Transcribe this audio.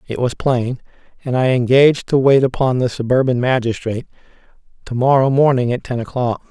It was plain, and I engaged to wait upon the suburban magistrate tomorrow morning at 10 o'clock.